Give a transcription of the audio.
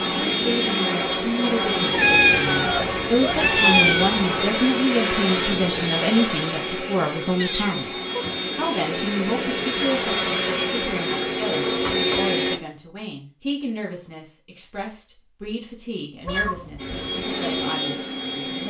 Those that come when one has definitely obtained possession of anything that before was only carnage. How then can you hope to keep yourself from figuring out the color has begun to wane? Fatigue and nervousness expressed breed fatigue and nervousness in sympathetic audience.